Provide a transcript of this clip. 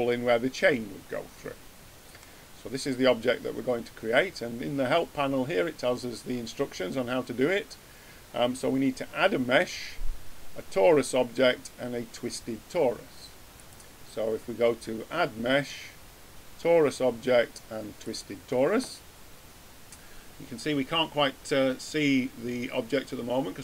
in where the chain would go through. So this is the object that we're going to create, and in the help panel here it tells us the instructions on how to do it. So we need to add a mesh, a torus object and a twisted torus. So if we go to add mesh, torus object and twisted torus, you can see we can't quite see the object at the moment